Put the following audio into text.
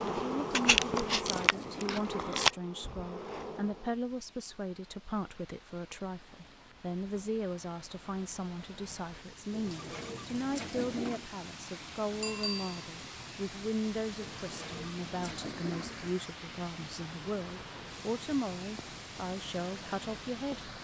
The curate immediately decided that he wanted this strange scroll, and the pedlar was persuaded to part with it for a trifle. Then the vizir was asked to find someone to decipher its meaning. "Tonight build me a palace of gold and marble, with windows of crystal, and about it the most beautiful gardens in the world, or tomorrow I shall cut off your head."